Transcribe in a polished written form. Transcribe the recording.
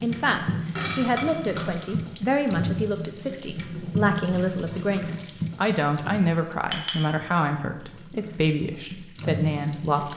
In fact, he had looked at 20 very much as he looked at 60, lacking a little of the grayness. I never cry, no matter how I'm hurt. It's babyish, said Nan, locked